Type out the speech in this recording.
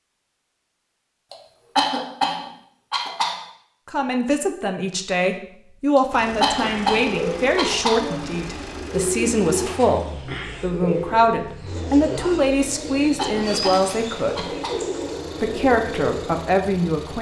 Come and visit them each day. You will find the time waiting very short indeed. The season was full, the room crowded, and the two ladies squeezed in as well as they could. The character of every new acquaintance